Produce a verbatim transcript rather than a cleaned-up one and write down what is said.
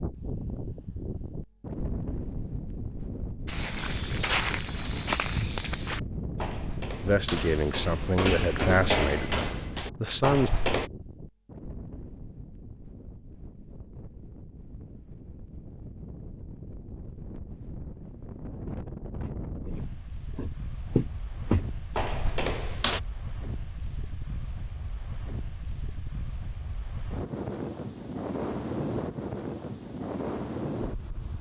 Investigating something that had fascinated them. The sun's...